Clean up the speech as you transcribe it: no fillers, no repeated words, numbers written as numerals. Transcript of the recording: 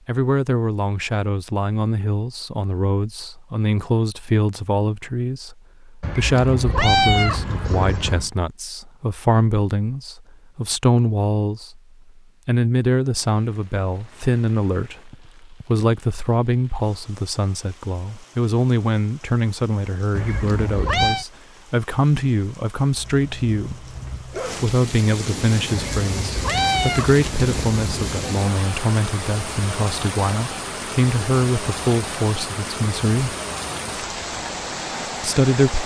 Everywhere there were long shadows lying on the hills, on the roads, on the enclosed fields of olive trees, the shadows of poplars, of wide chestnuts, of farm buildings, of stone walls, and in midair the sound of a bell, thin and alert, was like the throbbing pulse of the sunset glow. It was only when, turning suddenly to her, he blurted out twice, "I've come to you, I've come straight to you," without being able to finish his phrase, that the great pitifulness of that lonely and tormented death in Costaguana came to her with the full force of its misery. Studied their